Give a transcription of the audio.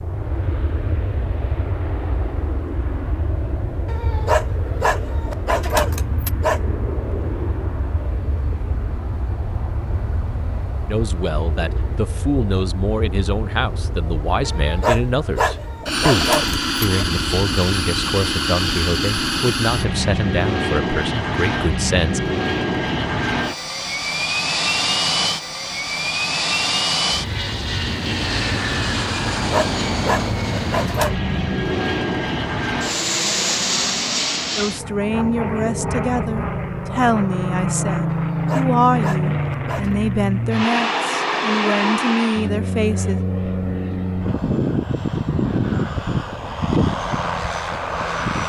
Knows well that the fool knows more in his own house than the wise man did in another's. Who, hearing the foregoing discourse of Don Quixote, would not have set him down for a person of great good sense. So strain your breasts together. Tell me, I said, who are you? And they bent their necks, and when to me their faces.